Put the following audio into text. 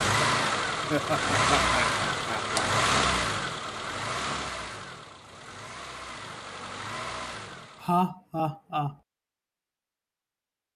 Ha ha ha.